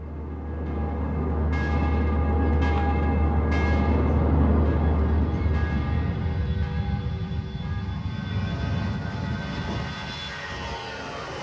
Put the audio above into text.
(no speech)